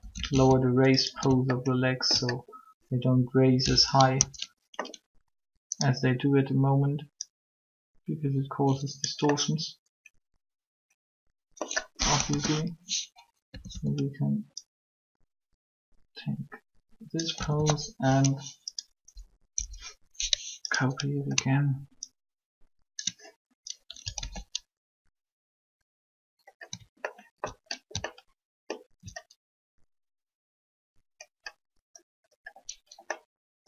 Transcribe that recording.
lower the raised pose of the legs so they don't raise as high as they do at the moment, because it causes distortions, obviously. So we can take this pose and copy it again.